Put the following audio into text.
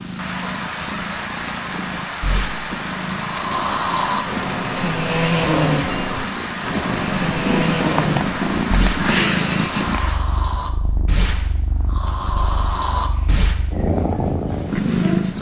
(no speech)